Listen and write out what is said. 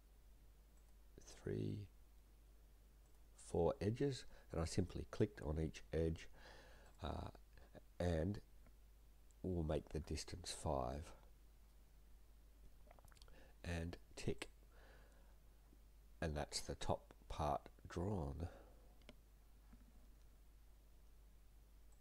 3, 4 edges, and I simply clicked on each edge and we'll make the distance 5 and tick, and that's the top part drawn.